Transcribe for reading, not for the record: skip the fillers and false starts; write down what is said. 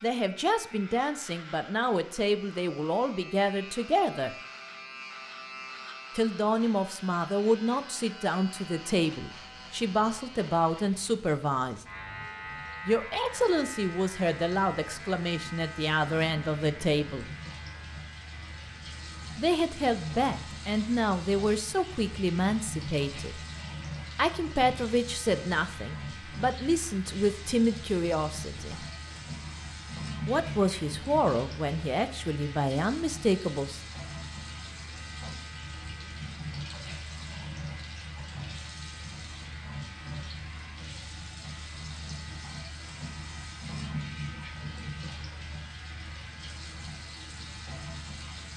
They have just been dancing, but now at table they will all be gathered together. Tildonimov's mother would not sit down to the table. She bustled about and supervised. "Your Excellency," was heard a loud exclamation at the other end of the table. They had held back, and now they were so quickly emancipated. Akim Petrovich said nothing, but listened with timid curiosity. What was his horror when he actually, by unmistakable